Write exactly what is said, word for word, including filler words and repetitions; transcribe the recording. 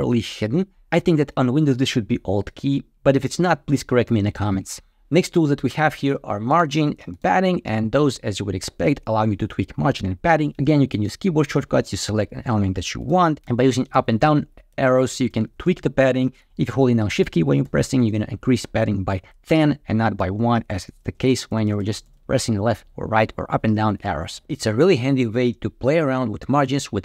hidden. I think that on Windows this should be Alt key, but if it's not, please correct me in the comments. Next tools that we have here are margin and padding, and those, as you would expect, allow you to tweak margin and padding. Again, you can use keyboard shortcuts, you select an element that you want, and by using up and down arrows, you can tweak the padding. If you're holding down Shift key when you're pressing, you're going to increase padding by ten and not by one, as it's the case when you're just pressing left or right or up and down arrows. It's a really handy way to play around with margins with